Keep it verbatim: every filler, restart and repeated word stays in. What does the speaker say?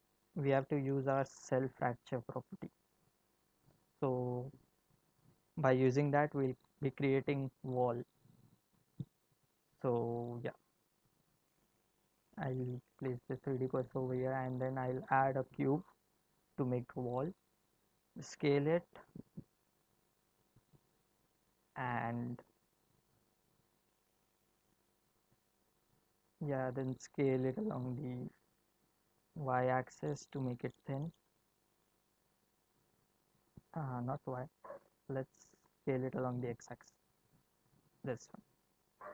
we have to use our cell fracture property. So by using that we'll be creating wall. So yeah, I'll place the three D cursor over here, and then I'll add a cube to make a wall, scale it, and yeah, then scale it along the y-axis to make it thin. Uh, not y, let's scale it along the x-axis, this one.